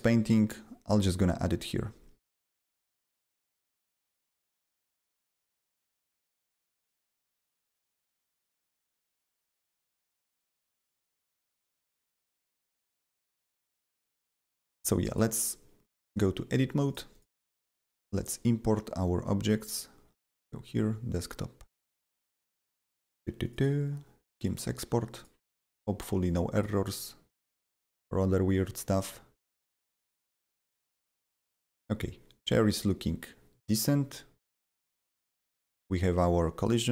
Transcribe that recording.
painting, I'm just gonna add it here. So yeah, let's go to edit mode. Let's import our objects. Go here, desktop. GIMP export. Hopefully no errors or other weird stuff. Okay, chair is looking decent. We have our collision